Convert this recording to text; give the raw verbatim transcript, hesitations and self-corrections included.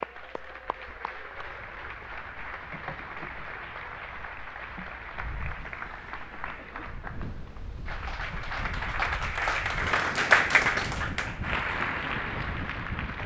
(no speech)